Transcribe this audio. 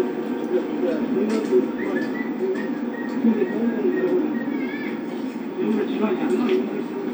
(no speech)